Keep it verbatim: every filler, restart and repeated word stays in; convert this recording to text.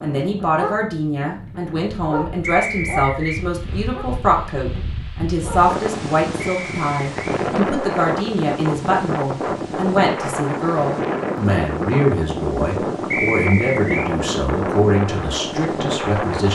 And then he bought a gardenia, and went home and dressed himself in his most beautiful frock coat, and his softest white silk tie, and put the gardenia in his buttonhole, and went to see the girl. The man reared his boy, or endeavored to do so according to the strictest requisitions